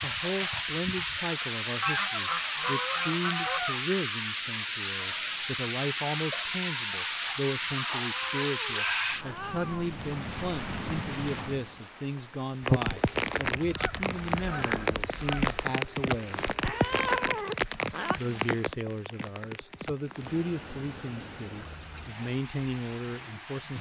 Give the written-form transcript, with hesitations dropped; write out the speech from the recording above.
a whole splendid cycle of our history, which seemed to live in the sanctuary, with a life almost tangible, though essentially spiritual, has suddenly been plunged into the abyss of things gone by, of which even the memory will soon pass away. Those dear sailors of ours, so that the duty of policing the city, of maintaining order, enforcing